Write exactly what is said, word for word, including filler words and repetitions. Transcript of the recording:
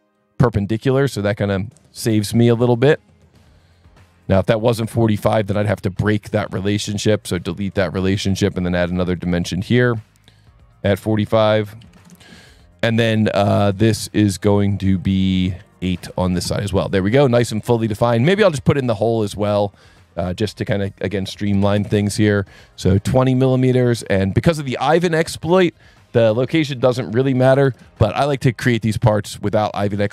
perpendicular, so that kind of saves me a little bit. Now, if that wasn't forty-five, then I'd have to break that relationship. So delete that relationship and then add another dimension here at forty-five. And then uh, this is going to be eight on this side as well. There we go. Nice and fully defined. Maybe I'll just put in the hole as well, uh, just to kind of, again, streamline things here. So twenty millimeters. And because of the Ivan exploit, the location doesn't really matter, but I like to create these parts without Ivan